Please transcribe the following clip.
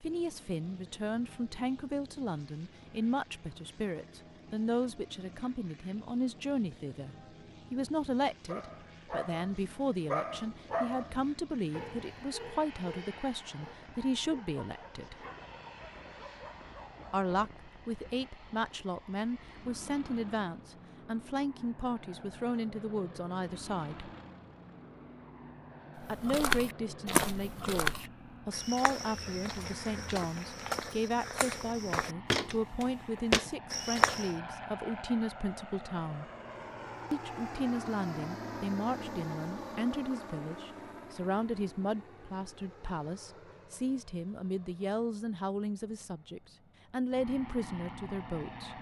Phineas Finn returned from Tankerville to London in much better spirits than those which had accompanied him on his journey thither. He was not elected, but then, before the election, he had come to believe that it was quite out of the question that he should be elected. Our luck, with 8 matchlock men, was sent in advance, and flanking parties were thrown into the woods on either side. At no great distance from Lake George, a small affluent of the St. John's gave access by water to a point within 6 French leagues of Outina's principal town. To reach Outina's landing, they marched inland, entered his village, surrounded his mud-plastered palace, seized him amid the yells and howlings of his subjects, and led him prisoner to their boats.